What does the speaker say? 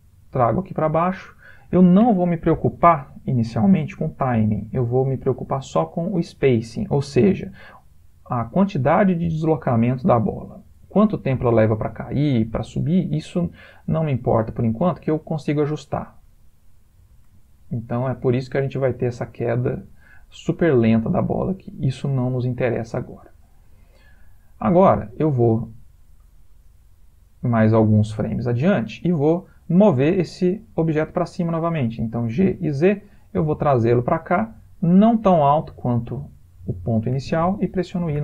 trago aqui para baixo. Eu não vou me preocupar inicialmente com timing, eu vou me preocupar só com o spacing, ou seja, a quantidade de deslocamento da bola. Quanto tempo ela leva para cair, para subir, isso não me importa por enquanto, que eu consigo ajustar. Então é por isso que a gente vai ter essa queda super lenta da bola aqui. Isso não nos interessa agora. Agora eu vou mais alguns frames adiante e vou mover esse objeto para cima novamente. Então G e Z, eu vou trazê-lo para cá, não tão alto quanto o ponto inicial, e pressiono I